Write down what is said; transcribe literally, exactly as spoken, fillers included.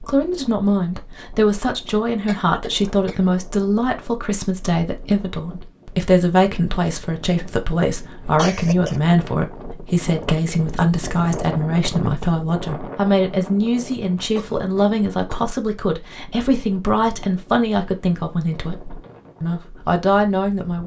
Clorinda did not mind. There was such joy in her heart that she thought it the most delightful Christmas Day that ever dawned. "If there's a vacant place for a chief of the police, I reckon you are the man for it," he said, gazing with undisguised admiration at my fellow lodger. I made it as newsy and cheerful and loving as I possibly could. Everything bright and funny I could think of went into it. I died knowing that my